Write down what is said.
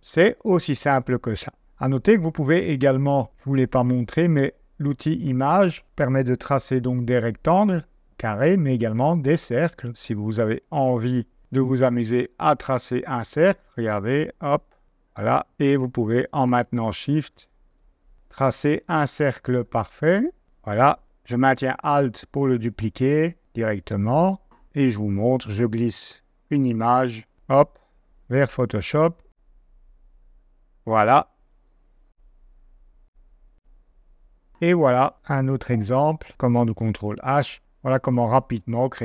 C'est aussi simple que ça. À noter que vous pouvez également, je ne vous l'ai pas montré, mais l'outil image permet de tracer donc des rectangles, carrés, mais également des cercles. Si vous avez envie de vous amuser à tracer un cercle, regardez, hop, voilà, et vous pouvez en maintenant Shift tracer un cercle parfait. Voilà, je maintiens Alt pour le dupliquer directement et je vous montre, je glisse une image, hop, vers Photoshop. Voilà. Et voilà un autre exemple, commande ou CTRL H. Voilà comment rapidement créer